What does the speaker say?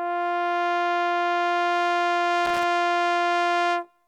(no speech)